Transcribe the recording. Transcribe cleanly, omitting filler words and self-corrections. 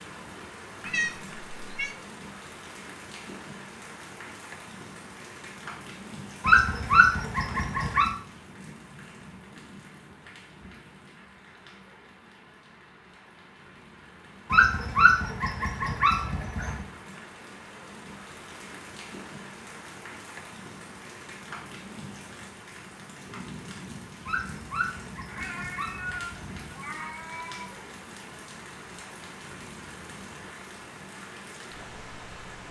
(no speech)